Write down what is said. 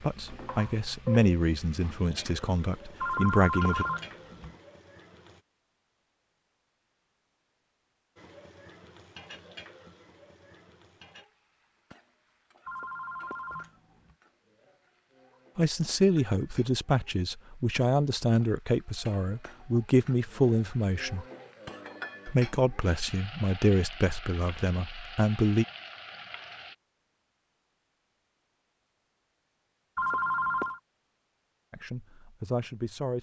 But I guess many reasons influenced his conduct in bragging of it. I sincerely hope the dispatches, which I understand are at Cape Passaro, will give me full information. May God bless you, my dearest, best beloved Emma, and believe. As I should be sorry